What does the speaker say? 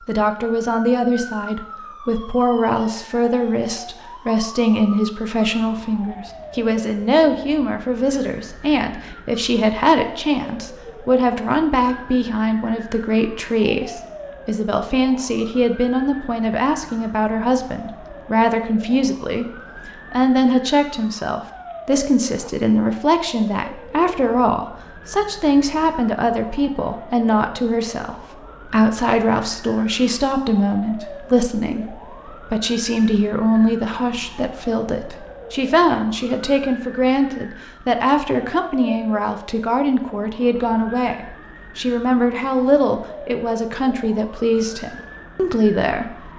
The doctor was on the other side, with poor Ralph's further wrist resting in his professional fingers. He was in no humor for visitors, and, if she had had a chance, would have drawn back behind one of the great trees. Isabel fancied he had been on the point of asking about her husband, rather confusedly, and then had checked himself. This consisted in the reflection that, after all, such things happened to other people and not to herself. Outside Ralph's door, she stopped a moment, listening, but she seemed to hear only the hush that filled it. She found she had taken for granted that after accompanying Ralph to Gardencourt he had gone away. She remembered how little it was a country that pleased him. Simply there,